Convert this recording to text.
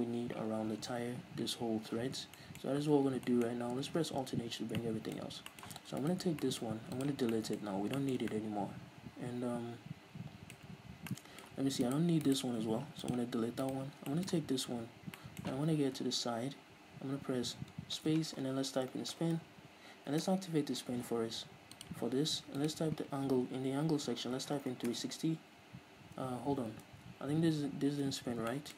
we need around the tire, this whole threads. So that is what we're going to do right now. Let's press Alt and H to bring everything else. So I'm going to take this one, I'm going to delete it now, we don't need it anymore. And let me see, I don't need this one as well, so I'm going to delete that one. I'm going to take this one, and I want to get to the side. I'm going to press space, and then let's type in span, and let's activate the span for us for this, and let's type the angle. In the angle section, let's type in 360. Hold on, I think this didn't span right.